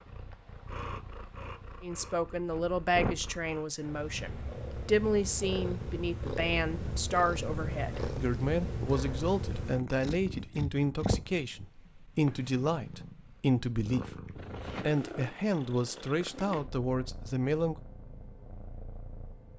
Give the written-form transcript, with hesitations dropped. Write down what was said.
Being spoken, the little baggage train was in motion, dimly seen beneath the band stars overhead. Birdman was exalted and dilated into intoxication, into delight, into belief, and a hand was stretched out towards the